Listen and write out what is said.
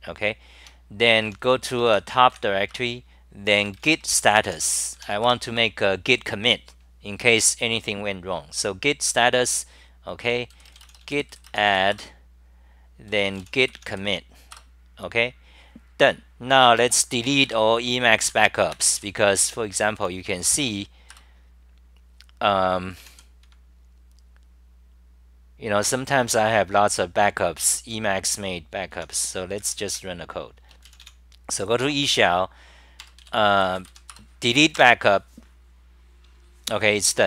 Okay, then go to a top directory, then git status. I want to make a git commit in case anything went wrong. So git status, okay, git add, then git commit. Okay, done. Now let's delete all Emacs backups, because for example you can see you know, sometimes I have lots of backups, Emacs made backups. So let's just run the code. So go to eShell, delete backup. Okay, it's done.